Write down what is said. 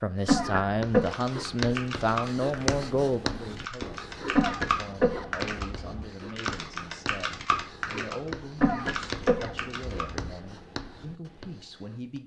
From this time, the huntsman found no more gold under the pillows, always under the maidens instead, and the old woman used to fetch it away every morning, single piece when he began.